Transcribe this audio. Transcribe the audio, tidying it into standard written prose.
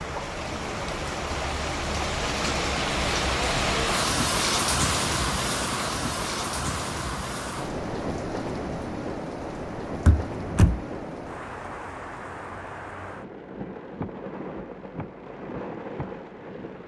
(no speech)